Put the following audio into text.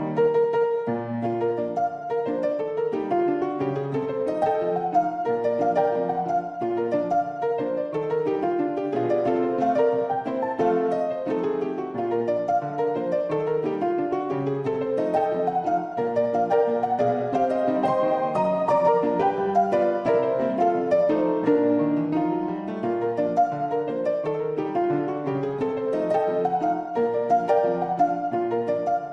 (no speech)